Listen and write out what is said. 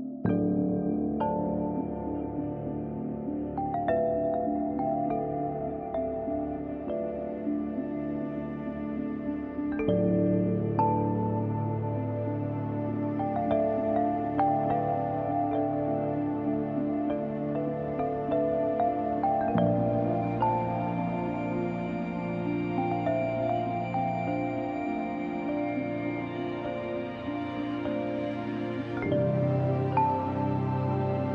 (no speech)